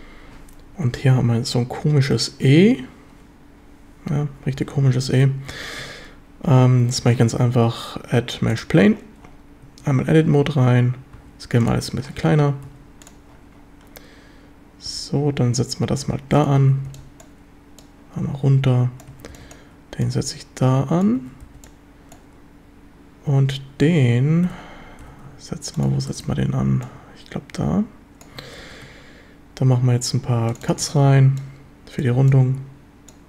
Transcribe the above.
Und hier haben wir jetzt so ein komisches E. Ja, richtig komisches E. Das mache ich ganz einfach. Add Mesh Plane. Einmal Edit Mode rein. Scale mal alles ein bisschen kleiner. So, dann setzen wir das mal da an. Einmal runter. Den setze ich da an. Und den wo setzen wir den an? Ich glaube da. Da machen wir jetzt ein paar Cuts rein für die Rundung.